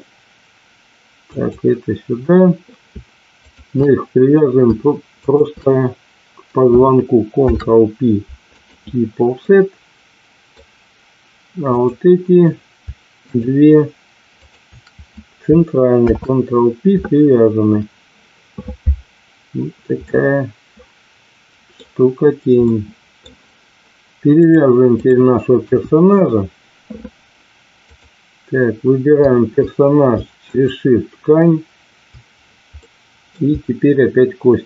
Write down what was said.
Так, это сюда. Мы их привязываем просто к позвонку Ctrl-P, Keep Offset. А вот эти две центральные Ctrl-P привязаны. Вот такая штука тени. Перевязываем теперь нашего персонажа. Так, выбираем персонаж через Shift, ткань. И теперь опять кость.